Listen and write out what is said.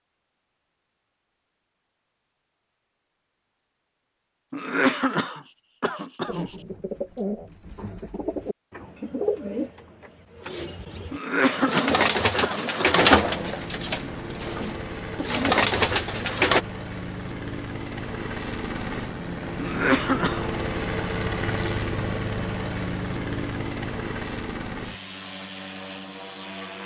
(no speech)